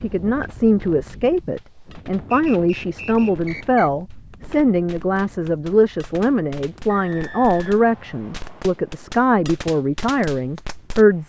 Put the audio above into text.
She could not seem to escape it, and finally she stumbled and fell, sending the glasses of delicious lemonade flying in all directions. Look at the sky before retiring, heard